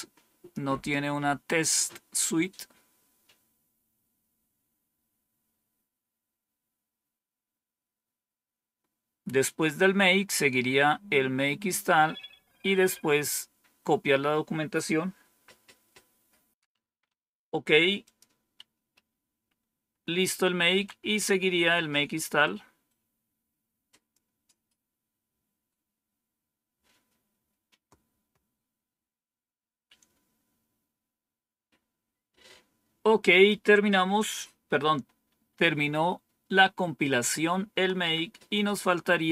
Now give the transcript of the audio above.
no tiene una test suite. Después del make seguiría el make install y después copiar la documentación. Ok, listo el make y seguiría el make install. Ok, terminó la compilación el make y nos faltaría